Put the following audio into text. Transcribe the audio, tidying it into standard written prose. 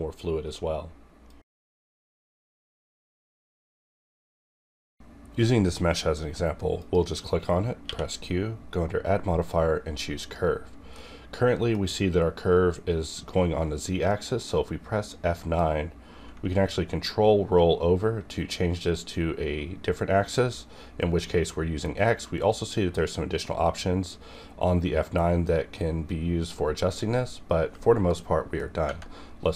more fluid as well. Using this mesh as an example, we'll just click on it, press Q, go under Add Modifier, and choose Curve. Currently, we see that our curve is going on the Z-axis, so if we press F9, we can actually control roll over to change this to a different axis, in which case we're using X. We also see that there's some additional options on the F9 that can be used for adjusting this, but for the most part, we are done.